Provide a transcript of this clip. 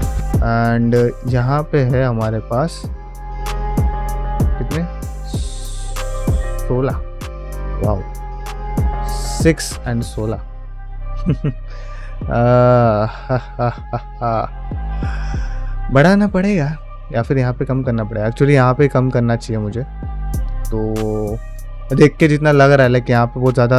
And यहाँ पे है हमारे पास कितने 16, वाओ 6 and 16 बढ़ाना पड़ेगा या फिर यहाँ पे कम करना पड़ेगा। एक्चुअली यहाँ पे कम करना चाहिए मुझे, तो देख के जितना लग रहा है लाइक यहाँ पे बहुत ज़्यादा